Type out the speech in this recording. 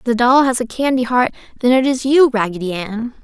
The doll has a candy heart, then it is you, Raggedy Ann.